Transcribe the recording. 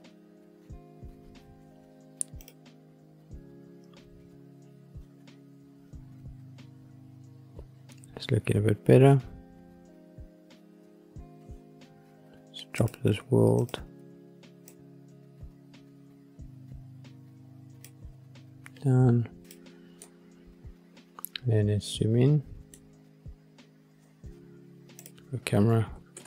Let's look at a bit better. Let's drop this world. Down. Then let's zoom in. The camera